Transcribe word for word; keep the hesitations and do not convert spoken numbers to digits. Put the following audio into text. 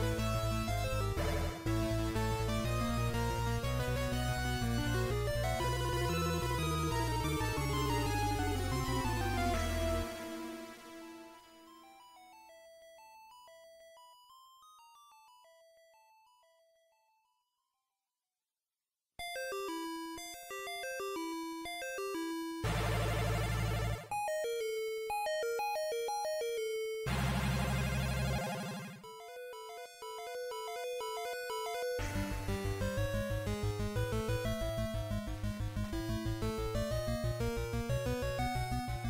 (no speech)